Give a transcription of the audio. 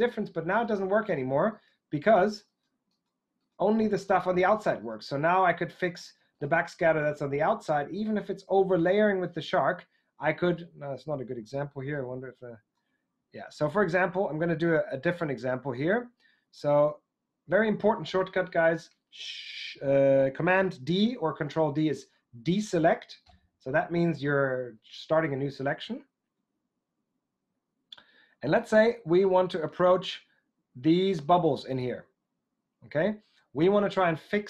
difference, but now it doesn't work anymore because only the stuff on the outside works. So now I could fix the backscatter that's on the outside, even if it's overlayering with the shark. I could, no, it's not a good example here. I wonder if, yeah. So for example, I'm going to do a different example here. So very important shortcut, guys. Command D or Control D is deselect. So that means you're starting a new selection. And let's say we want to approach these bubbles in here. Okay, we want to try and fix